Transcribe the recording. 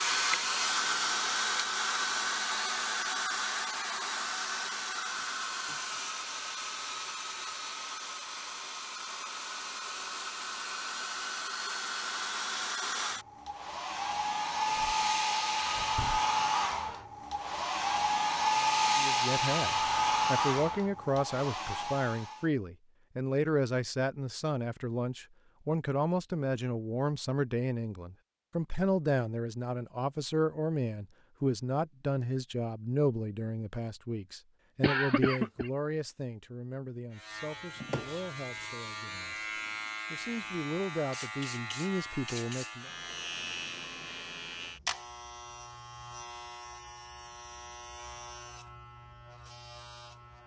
Yet had. After walking across, I was perspiring freely, and later as I sat in the sun after lunch, one could almost imagine a warm summer day in England. From Pennell down, there is not an officer or man who has not done his job nobly during the past weeks, and it will be a glorious thing to remember the unselfish and loyal help they have given us. There seems to be little doubt that these ingenious people will make